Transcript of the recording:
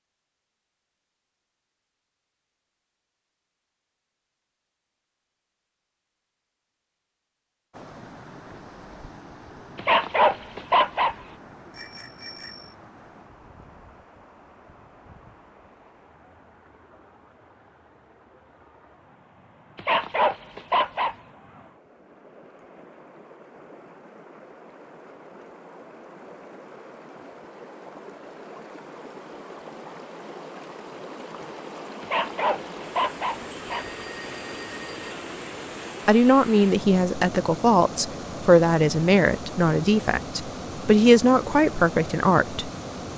I do not mean that he has ethical faults, for that is a merit, not a defect, but he is not quite perfect in art.